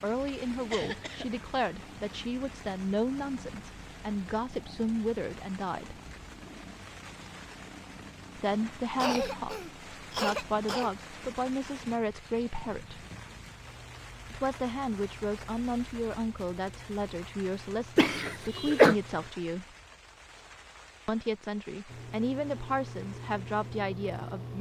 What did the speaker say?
Early in her rule, she declared that she would stand no nonsense, and gossip soon withered and died. Then the hen was caught, not by the dogs, but by Mrs. Marrot's grey parrot. It was the hen which wrote unknown to your uncle that letter to your solicitor, bequeathing itself to you. 20th century, and even the parsons have dropped the idea of